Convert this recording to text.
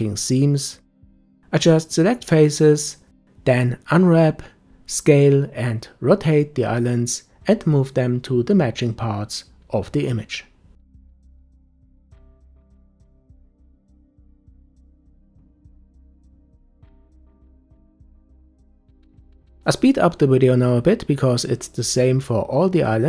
tracking seams, adjust select faces, then unwrap, scale and rotate the islands and move them to the matching parts of the image. I speed up the video now a bit because it's the same for all the islands.